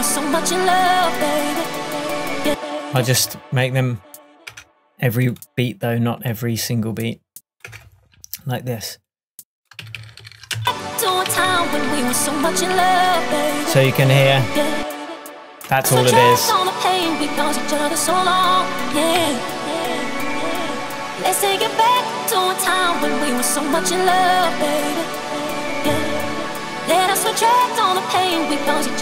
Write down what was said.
So much in love, baby. Yeah. I just make them every beat though, not every single beat. Like this. To a time when we were so much in love, baby. So you can hear. Yeah. That's all it is. Let's take it back to a time when we were so much in love, baby. Yeah. Let us retract on the pain we caused each other.